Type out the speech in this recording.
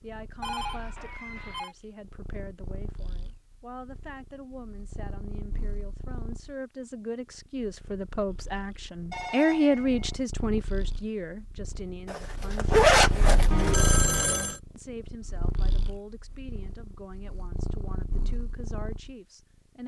The iconoclastic controversy had prepared the way for it, while the fact that a woman sat on the imperial throne served as a good excuse for the Pope's action. Ere he had reached his 21st year, Justinian had saved himself by the bold expedient of going at once to one of the two Khazar chiefs